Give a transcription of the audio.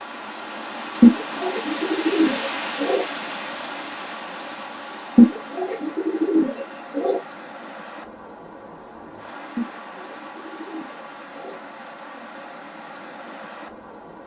(no speech)